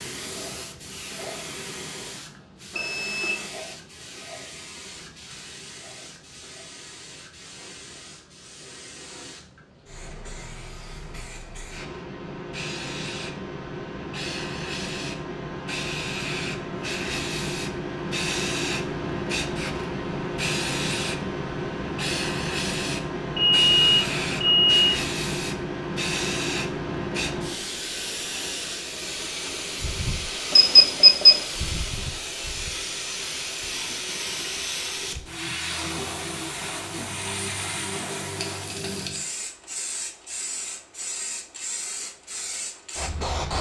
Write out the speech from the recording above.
(no speech)